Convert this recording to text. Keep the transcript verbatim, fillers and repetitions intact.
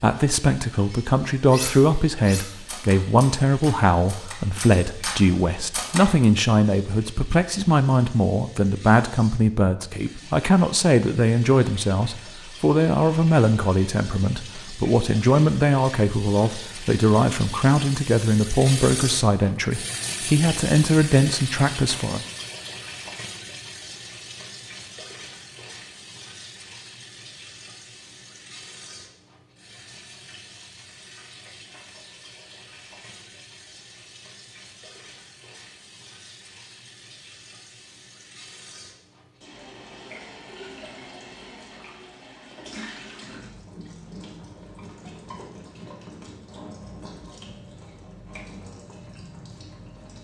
At this spectacle, the country dog threw up his head, gave one terrible howl, and fled due west. Nothing in shy neighbourhoods perplexes my mind more than the bad company birds keep. I cannot say that they enjoy themselves, for they are of a melancholy temperament, but what enjoyment they are capable of, they derive from crowding together in the pawnbroker's side entry. He had to enter a dense and trackless forest.